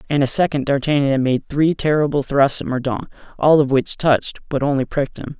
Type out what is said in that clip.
In a second, D'Artagnan had made 3 terrible thrusts at Mordaunt, all of which touched, but only pricked him.